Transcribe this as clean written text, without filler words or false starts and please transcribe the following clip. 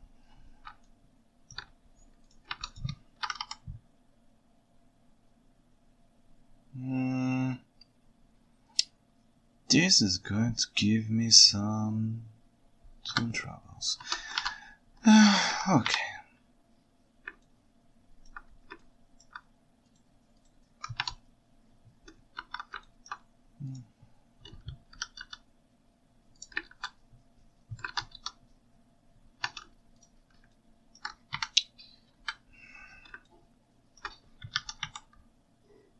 This is going to give me some troubles. Okay.